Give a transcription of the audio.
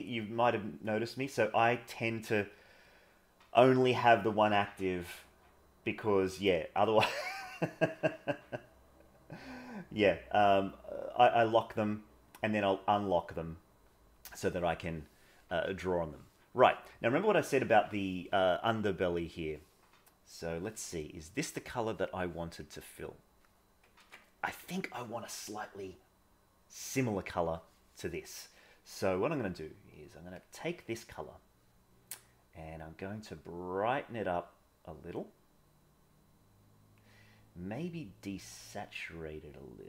You might have noticed me, so I tend to only have the one active because, yeah, otherwise... yeah, I lock them and then I'll unlock them so that I can draw on them. Right, now remember what I said about the underbelly here. So let's see, is this the color that I wanted to fill? I think I want a slightly similar color to this. So what I'm going to do is I'm going to take this color and I'm going to brighten it up a little. Maybe desaturate it a